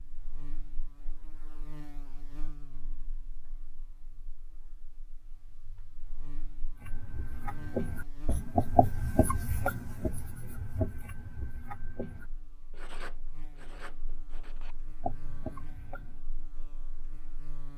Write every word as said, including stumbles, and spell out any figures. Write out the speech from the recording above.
(no speech)